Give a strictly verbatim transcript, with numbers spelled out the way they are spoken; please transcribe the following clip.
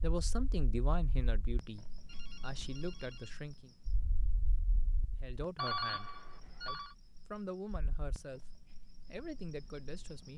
There was something divine in her beauty as she looked at the shrinking, held out her hand. From the woman herself, everything that could distress me